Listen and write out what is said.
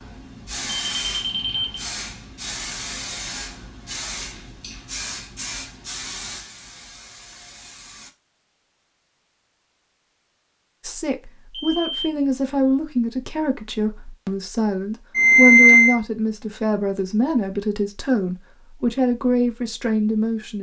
Sick, without feeling as if I were looking at a caricature. I was silent, wondering not at Mr. Fairbrother's manner but at his tone, which had a grave, restrained emotion